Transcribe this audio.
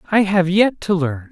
I have yet to learn.